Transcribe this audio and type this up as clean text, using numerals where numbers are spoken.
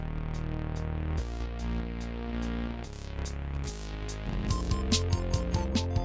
(no speech)